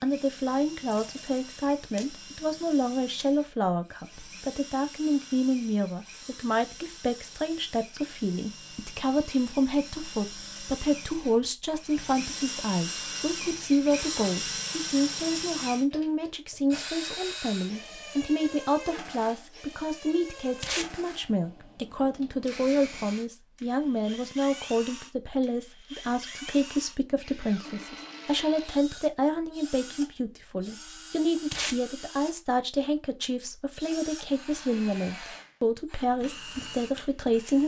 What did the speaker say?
Under the flying clouds of her excitement it was no longer a shallow flower cup, but a darkening gleaming mirror that might give back strange depths of feeling. It covered him from head to foot, but had two holes just in front of his eyes, so he could see where to go. He thinks there is no harm in doing magic things for his own family, and he made me out of glass because the meat cats drink too much milk." According to the royal promise, the young man was now called into the palace and asked to take his pick of the princesses. "I shall attend to the ironing and baking beautifully. You needn't fear that I'll starch the handkerchiefs or flavor the cake with liniment." Go to Paris instead of retracing